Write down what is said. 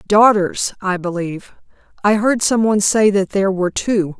Daughters, I believe. I heard someone say that there were 2.